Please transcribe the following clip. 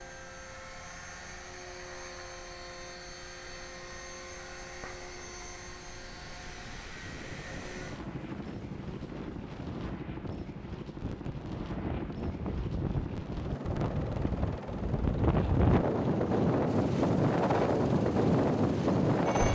(no speech)